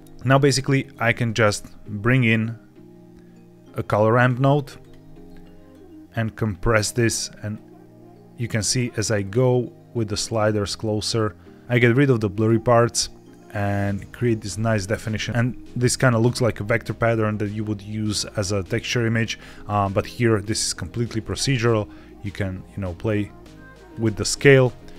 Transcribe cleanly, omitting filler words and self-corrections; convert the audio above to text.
Now basically I can just bring in a color ramp node and compress this, and you can see as I go with the sliders closer, I get rid of the blurry parts and create this nice definition. And this kind of looks like a vector pattern that you would use as a texture image, but here this is completely procedural. You can, you know, play with the scale.